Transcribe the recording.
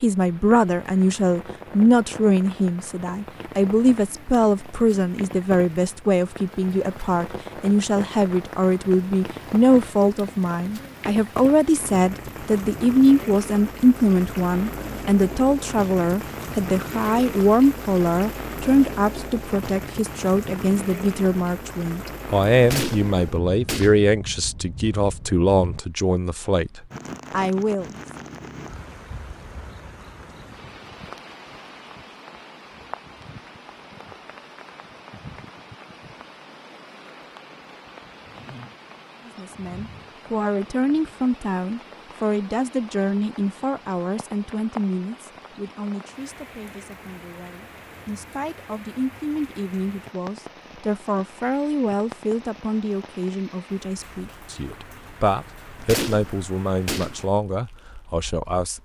"He's my brother, and you shall not ruin him," said I. "I believe a spell of prison is the very best way of keeping you apart, and you shall have it, or it will be no fault of mine." I have already said that the evening was an inclement one, and the tall traveler had the high, warm collar turned up to protect his throat against the bitter March wind. I am, you may believe, very anxious to get off Toulon to join the fleet. I will. Businessmen who are returning from town, for it does the journey in 4 hours and 20 minutes, with only 3 stoppages upon the way. In spite of the inclement evening it was, therefore fairly well filled upon the occasion of which I speak. But, if Naples remains much longer, I shall ask